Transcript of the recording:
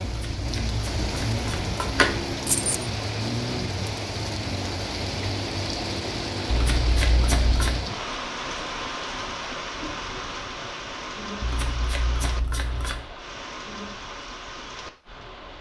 (no speech)